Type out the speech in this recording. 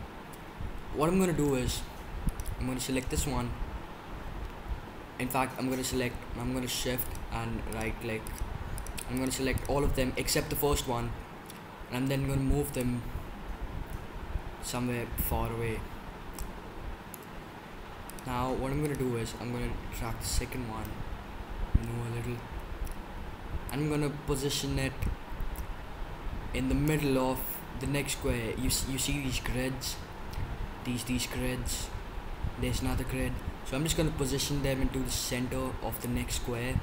what I'm going to do is I'm going to select this one. In fact, I'm going to shift and right click. I'm going to select all of them except the first one, and I'm then going to move them somewhere far away. Now what I'm going to do is I'm going to drag the second one, move a little, and I'm going to position it in the middle of the next square. You see these grids, these grids, there's another grid, so I'm just going to position them into the center of the next square.